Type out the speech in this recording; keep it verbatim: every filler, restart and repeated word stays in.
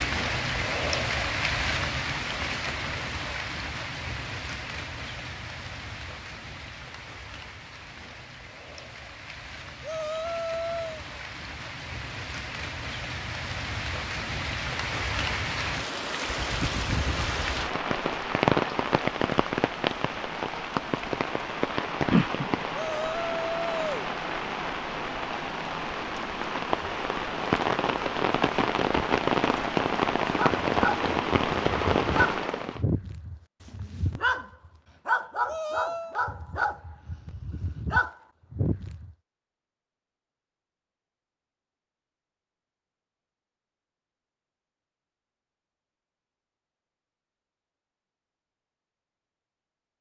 (no speech)